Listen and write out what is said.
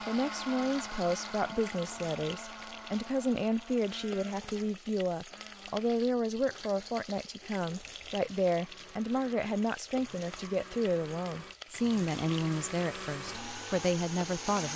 The next morning's post brought business letters, and Cousin Ann feared she would have to leave Beulah, although there was work for a fortnight to come, right there, and Margaret had not strength enough to get through it alone. Seeing that anyone was there at first, for they had never thought of